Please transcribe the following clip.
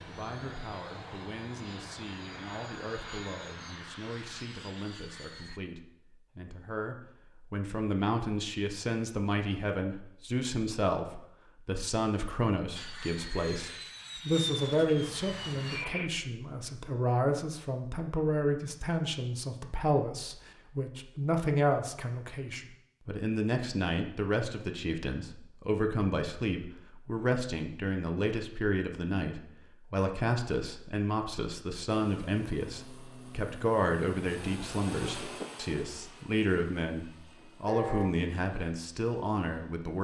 By her power, the winds and the sea and all the earth below and the snowy seat of Olympus are complete. And to her, when from the mountains she ascends the mighty heaven, Zeus himself, the son of Cronos, gives place. This is a very certain indication, as it arises from temporary distensions of the pelvis, which nothing else can occasion. But in the next night, the rest of the chieftains, overcome by sleep, were resting during the latest period of the night, while Acastus and Mopsus, the son of Amphius, kept guard over their deep slumbers. Zeus, leader of men, all of whom the inhabitants still honor with the word